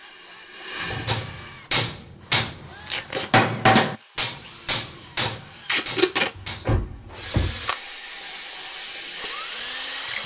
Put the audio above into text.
(no speech)